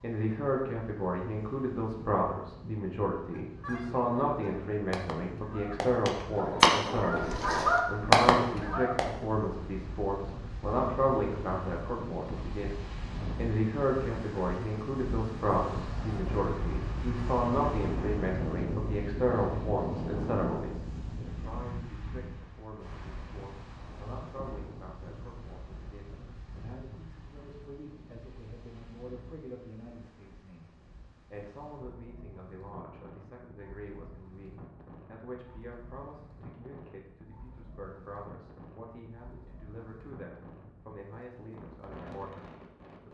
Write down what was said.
In the third category, he included those brothers, the majority, who saw nothing in Freemasonry but the external form of concerns, and provided the strict performance of these forms without troubling about their purport to begin. In the third category, he included those brothers, the majority, who saw nothing in Freemasonry but the external forms and ceremonies, and provided the strict performance of these forms without troubling about their purport to begin. A solemn meeting of the Lodge of the second degree was convened, at which Pierre promised to communicate to the Petersburg brothers what he had to deliver to them from the highest leaders of the order.